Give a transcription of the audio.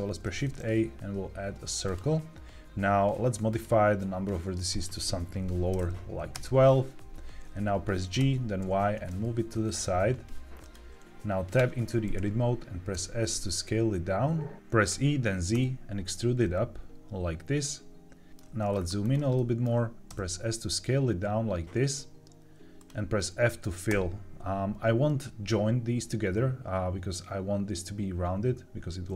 So let's press Shift A and we'll add a circle. Now let's modify the number of vertices to something lower, like 12. And now press G, then Y, and move it to the side. Now tab into the edit mode and press S to scale it down. Press E, then Z, and extrude it up like this. Now let's zoom in a little bit more. Press S to scale it down like this. And press F to fill. I won't join these together because I want this to be rounded, because it will